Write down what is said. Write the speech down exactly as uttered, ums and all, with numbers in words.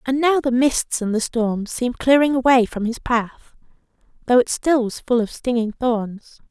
and now the mists and the storms seemed clearing away from his path, though it still was full of stinging thorns.